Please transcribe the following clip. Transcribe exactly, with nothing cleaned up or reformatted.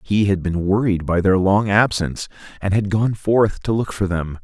He had been worried by their long absence, and had gone forth to look for them.